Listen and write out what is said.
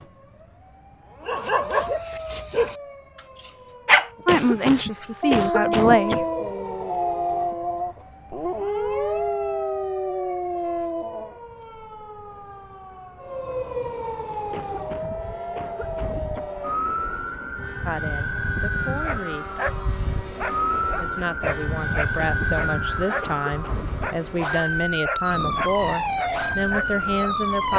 Clanton was anxious to see without delay. Cut in the quarry. It's not that we want their breasts so much this time, as we've done many a time before. Men with their hands in their pockets.